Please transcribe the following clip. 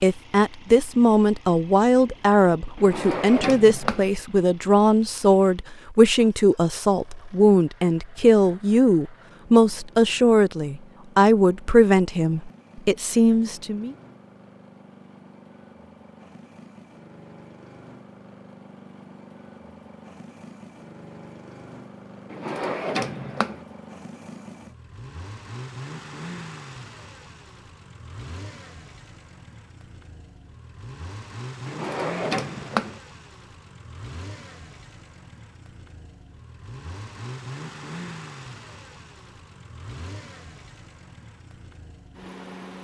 If at this moment a wild Arab were to enter this place with a drawn sword, wishing to assault, wound, and kill you, most assuredly I would prevent him. It seems to me.